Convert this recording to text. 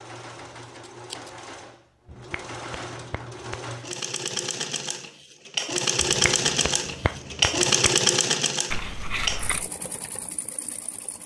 (no speech)